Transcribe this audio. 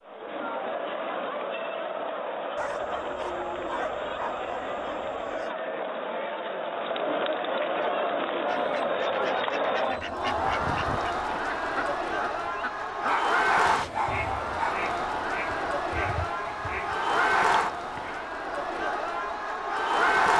(no speech)